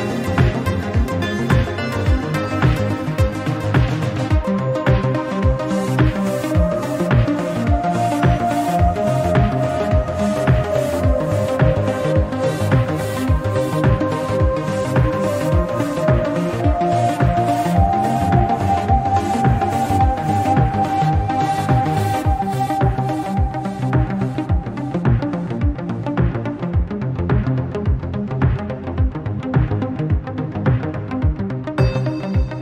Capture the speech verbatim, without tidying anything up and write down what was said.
(no speech)